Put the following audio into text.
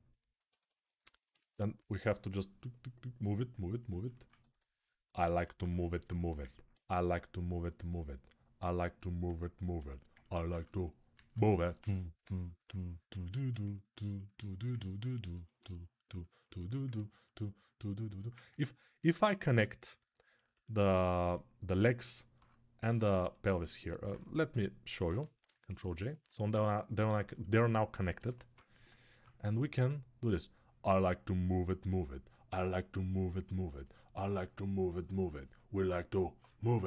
Then we have to just move it, move it, move it. I like to move it, move it. I like to move it, move it. I like to move it, move it. I like to move it. If I connect the legs and the pelvis here, let me show you. Control J. So they're now connected, and we can do this. I like to move it, move it. I like to move it, move it. I like to move it, move it. We like to move it.